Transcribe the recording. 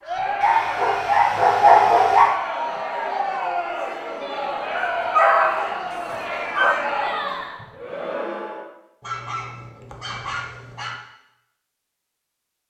(no speech)